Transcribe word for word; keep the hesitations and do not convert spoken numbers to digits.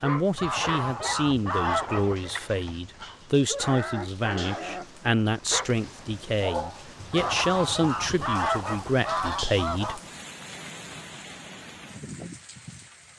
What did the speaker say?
And what if she had seen those glories fade, those titles vanish, and that strength decay? Yet shall some tribute of regret be paid?